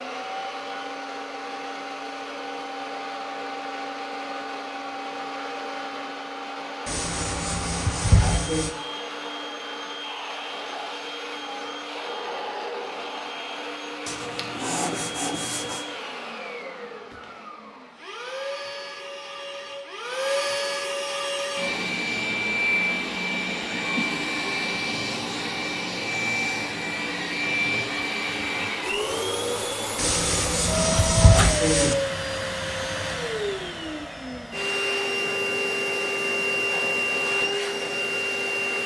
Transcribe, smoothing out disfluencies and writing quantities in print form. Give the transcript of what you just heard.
(no speech)